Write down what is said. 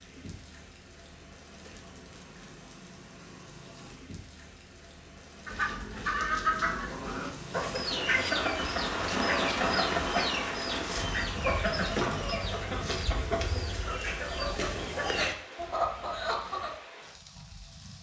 (no speech)